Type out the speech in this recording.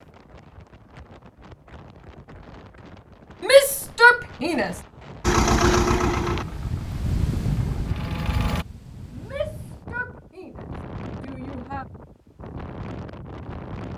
Mr. Penis!